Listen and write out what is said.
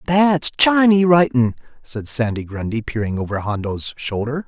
"That's Chinese writing," said Sandy Grundy, peering over Hondo's shoulder.